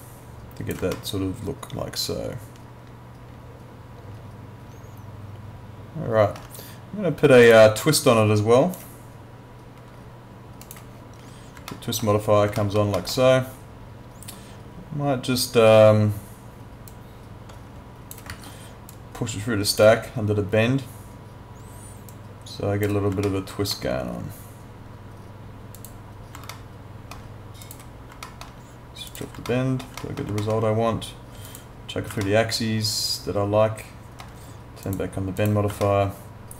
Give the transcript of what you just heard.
to get that sort of look like so. Alright, I'm going to put a twist on it as well. The twist modifier comes on like so. Might just push it through the stack under the bend, so I get a little bit of a twist going on. Switch off the bend, so I get the result I want. Chuck it through the axes that I like. Turn back on the bend modifier.